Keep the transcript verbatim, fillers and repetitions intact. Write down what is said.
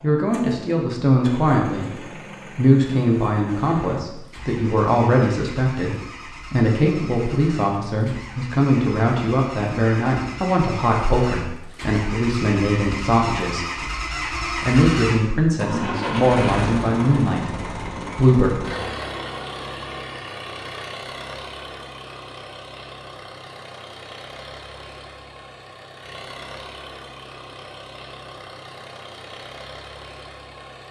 You were going to steal the stones quietly. News came by an accomplice that you were already suspected, and a capable police officer was coming to round you up that very night. I want a hot poker, and a policeman made him sausages, and they give him princesses moralizing by moonlight. Blooper.